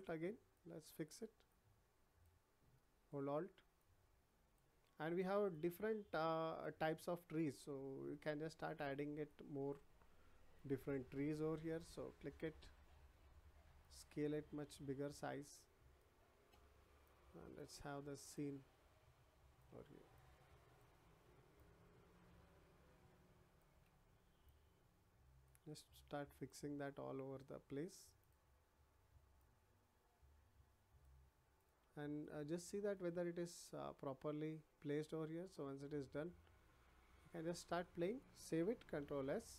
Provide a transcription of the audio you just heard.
again. Let's fix it. Hold Alt. And we have different types of trees, so you can just start adding it more different trees over here. So click it, scale it much bigger size, and let's have the scene over here. Just start fixing that all over the place. And just see that whether it is properly placed over here. So once it is done, you can just start playing, save it, Ctrl S,